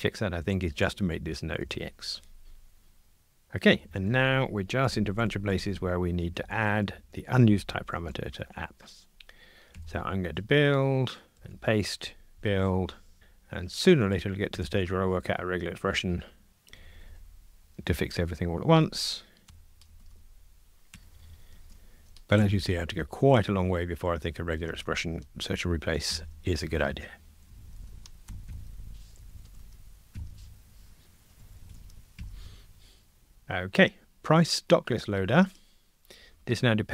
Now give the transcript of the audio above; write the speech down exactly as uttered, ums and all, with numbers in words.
checks out, I think, is just to make this an O T X. Okay, and now we're just into a bunch of places where we need to add the unused type parameter to app. So I'm going to build and paste, build, and sooner or later it'll get to the stage where I work out a regular expression to fix everything all at once. But as you see, I have to go quite a long way before I think a regular expression search and replace is a good idea. Okay, price stock list loader. This now depends